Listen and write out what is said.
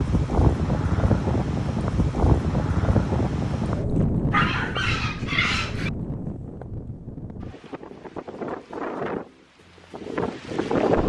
(no speech)